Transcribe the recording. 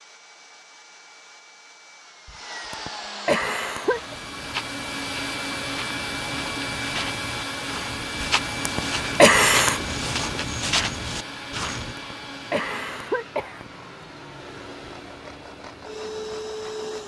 (no speech)